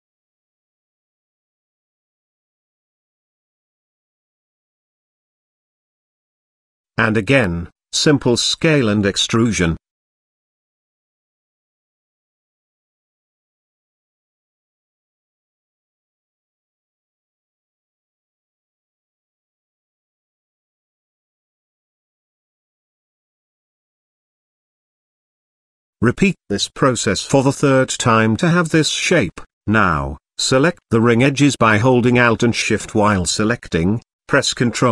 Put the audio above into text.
And again, simple scale and extrusion. Repeat this process for the third time to have this shape. Now, select the ring edges by holding Alt and Shift while selecting, press Ctrl